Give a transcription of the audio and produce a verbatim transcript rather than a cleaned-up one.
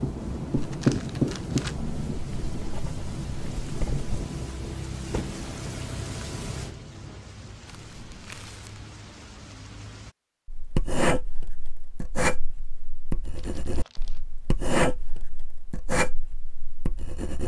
(no speech)